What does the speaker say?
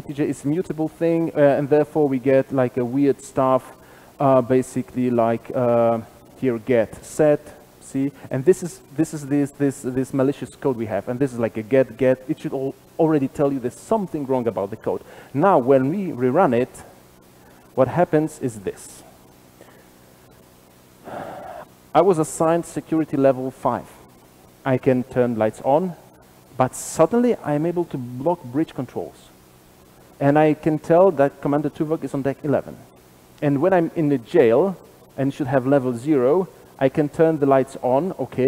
integer is a mutable thing, and therefore we get like a weird stuff, basically like here get set. See, and this is this malicious code we have, and this is like a get. It should already tell you there's something wrong about the code. Now, when we rerun it, what happens is this. I was assigned security level 5. I can turn lights on, but suddenly I'm able to block bridge controls, and I can tell that Commander Tuvok is on deck 11. And when I'm in the jail and should have level 0, I can turn the lights on, okay.